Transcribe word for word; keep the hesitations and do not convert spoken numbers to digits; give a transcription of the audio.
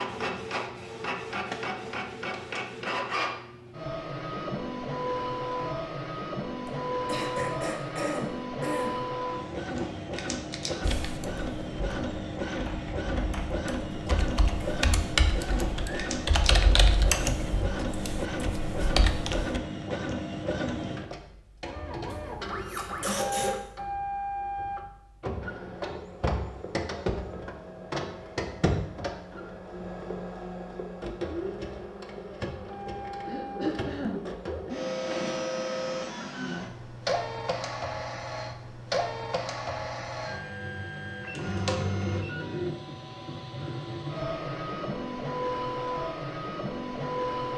(no speech)